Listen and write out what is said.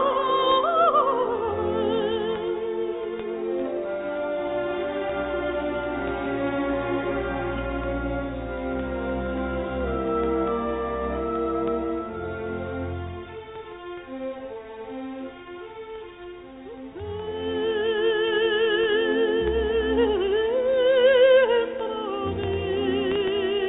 (no speech)